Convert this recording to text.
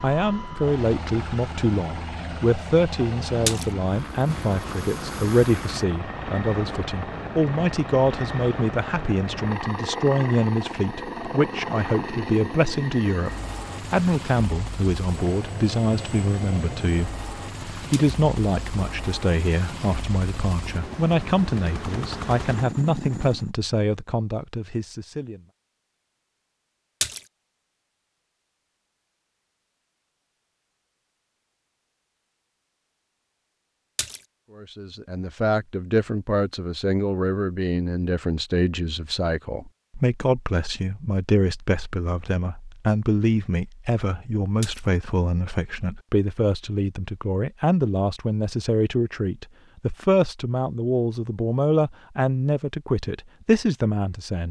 I am very lately from off Toulon, where 13 sail of the line and 5 frigates are ready for sea and others fitting. Almighty God has made me the happy instrument in destroying the enemy's fleet, which I hope will be a blessing to Europe. Admiral Campbell, who is on board, desires to be remembered to you. He does not like much to stay here after my departure. When I come to Naples, I can have nothing pleasant to say of the conduct of his Sicilian courses and the fact of different parts of a single river being in different stages of cycle. May God bless you, my dearest, best beloved Emma, and believe me, ever your most faithful and affectionate. Be the first to lead them to glory, and the last when necessary to retreat. The first to mount the walls of the Bormola, and never to quit it. This is the man to send.